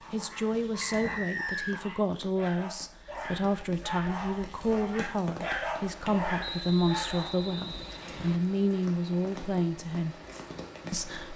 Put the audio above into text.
His joy was so great that he forgot all else, but after a time he recalled with horror his compact with the monster of the well, and the meaning was all plain to him.